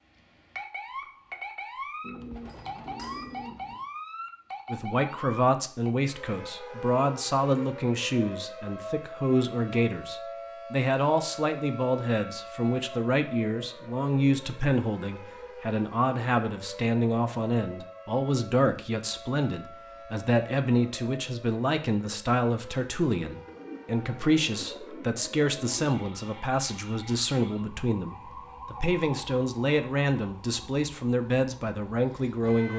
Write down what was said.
with white cravats and waistcoats, broad, solid-looking shoes, and thick hose or gaiters. They had all slightly bald heads, from which the right ears, long used to pen-holding, had an odd habit of standing off on end. All was dark, yet splendid, as that ebony to which has been likened the style of Tertullian, and capricious that scarce the semblance of a passage was discernible between them. The paving stones lay at random, displaced from their beds by the rankly growing